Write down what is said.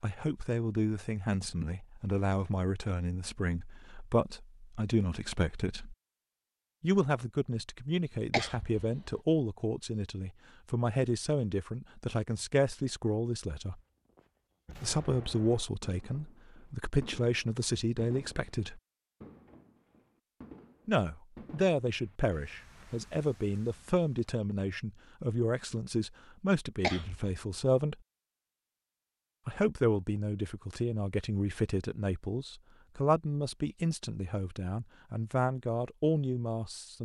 I hope they will do the thing handsomely and allow of my return in the spring, but I do not expect it. You will have the goodness to communicate this happy event to all the courts in Italy, for my head is so indifferent that I can scarcely scrawl this letter. The suburbs of Warsaw taken, the capitulation of the city daily expected. No, there they should perish, has ever been the firm determination of your Excellency's most obedient and faithful servant. I hope there will be no difficulty in our getting refitted at Naples. Culloden must be instantly hove down, and vanguard all new masts